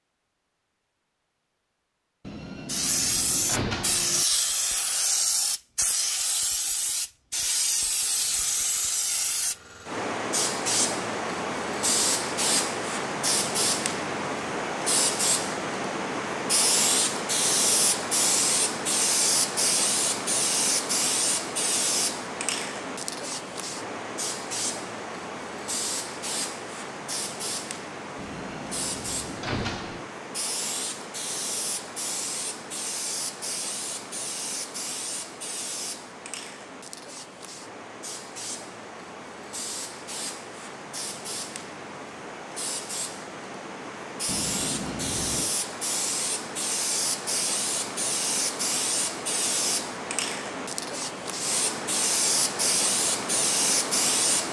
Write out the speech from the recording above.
(no speech)